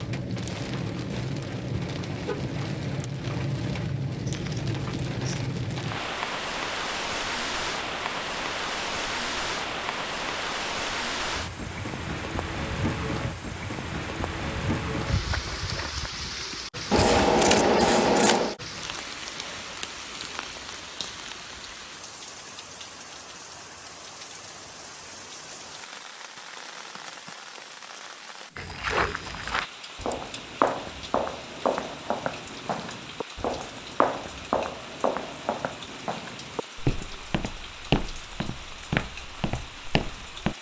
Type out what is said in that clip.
(no speech)